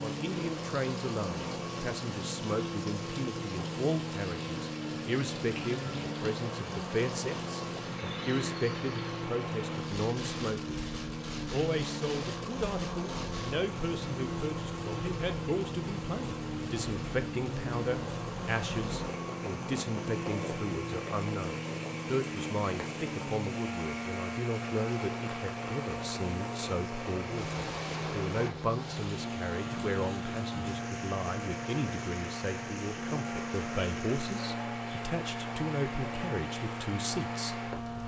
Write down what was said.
On Indian trains alone, passengers smoke with impunity in all carriages, irrespective of the presence of the fair sex and irrespective of the protest of non-smokers. Always sold a good article, and no person who purchased from him had cause to complain. Disinfecting powder, ashes, or disinfecting fluids are unknown. Dirt was lying thick upon the woodwork, and I do not know that it had ever seen soap or water. There were no bunks in this carriage whereon passengers could lie with any degree of safety or comfort. The bay horses, attached to an open carriage with 2 seats,